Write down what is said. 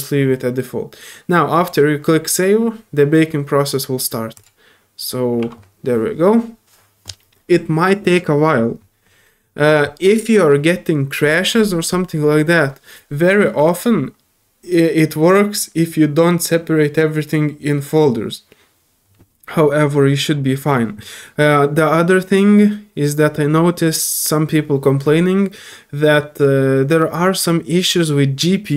leave it at default. Now after you click save, the baking process will start. So there we go. It might take a while. If you are getting crashes or something like that, very often it works if you don't separate everything in folders. However, you should be fine. The other thing is that I noticed some people complaining that there are some issues with GPU